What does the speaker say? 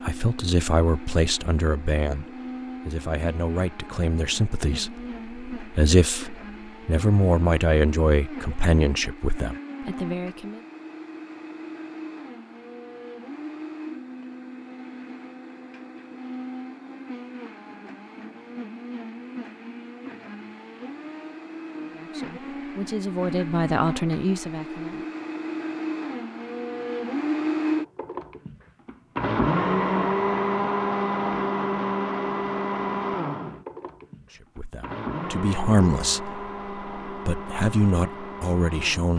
I felt as if I were placed under a ban, as if I had no right to claim their sympathies, as if nevermore might I enjoy companionship with them. At the very commit. Which is avoided by the alternate use of acronym. With them to be harmless, but have you not already shown